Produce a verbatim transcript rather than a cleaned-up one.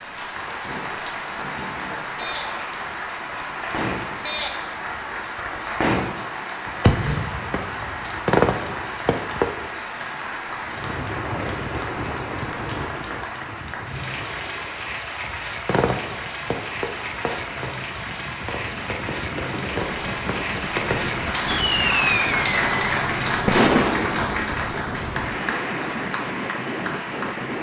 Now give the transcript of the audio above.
(no speech)